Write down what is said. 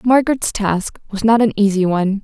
Margaret's task was not an easy one.